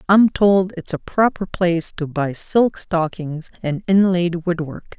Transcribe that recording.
I'm told it's a proper place to buy silk stockings and inlaid woodwork.